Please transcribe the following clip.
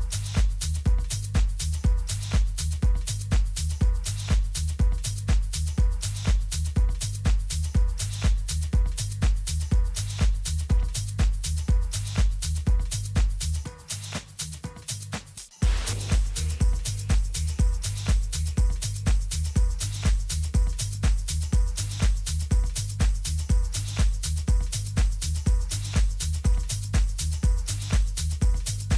(no speech)